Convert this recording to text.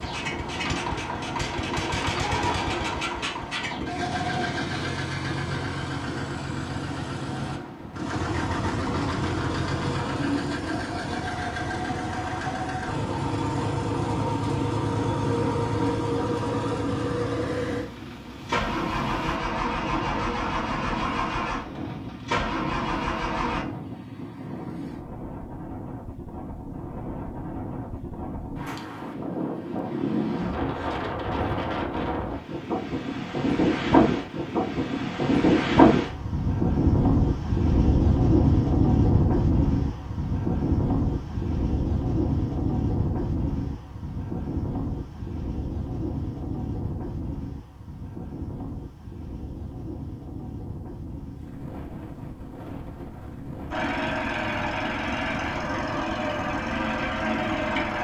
(no speech)